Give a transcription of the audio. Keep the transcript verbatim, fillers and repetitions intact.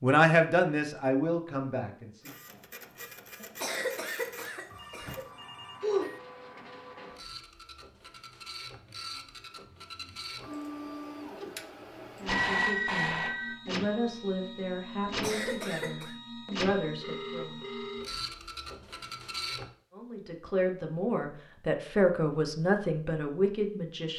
When I have done this, I will come back and see. And let us live there happily together, brothers with Rome. Only declared the more that Ferko was nothing but a wicked magician.